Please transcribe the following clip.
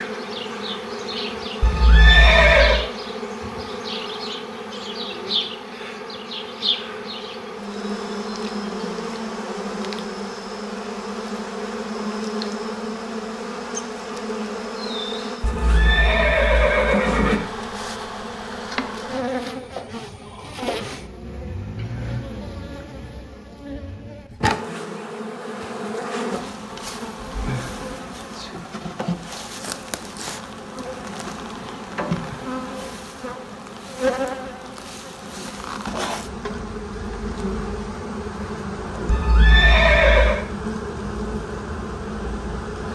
(no speech)